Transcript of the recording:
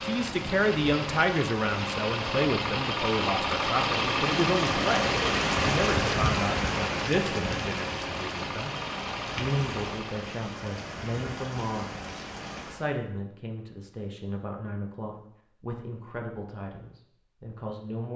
She used to carry the young tigers around so and play with them before we lost our property, but it was only play. We never found out that they existed or did anything weird with them. Humans will eat their chances. Men from Mars. Sighted men came to the station about 9 o'clock with incredible tidings and caused no more